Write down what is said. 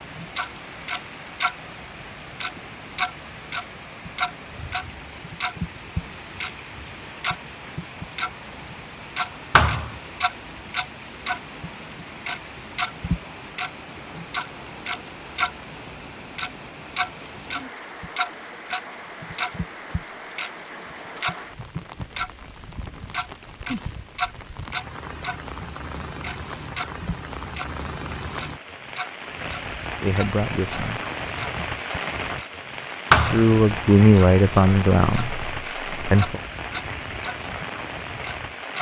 They had brought with them. Threw a gloomy light upon the ground, and